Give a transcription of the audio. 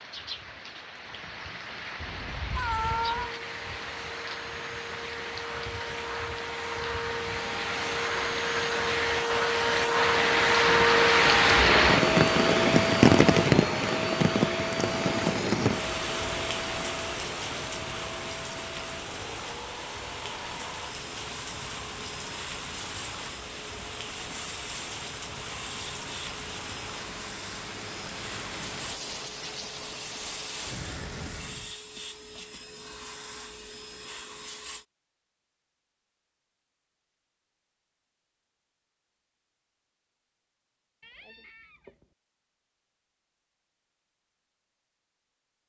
(no speech)